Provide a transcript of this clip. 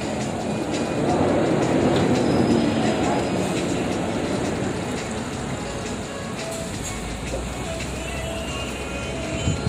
(no speech)